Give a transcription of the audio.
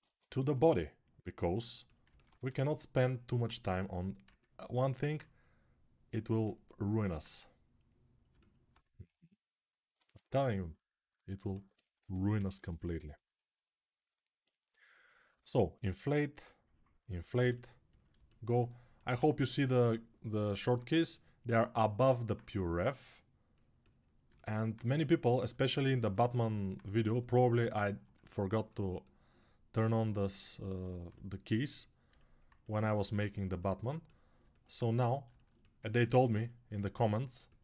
to the body, because we cannot spend too much time on one thing. It will ruin us. I'm telling you, it will ruin us completely. So inflate, go. I hope you see the short keys. They are above the pure ref. And many people, especially in the Batman video, probably I forgot to turn on the keys when I was making the Batman. So now, they told me in the comments